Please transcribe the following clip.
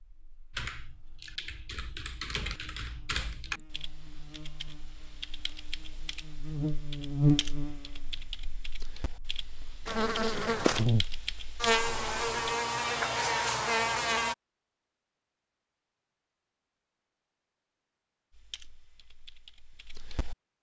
(no speech)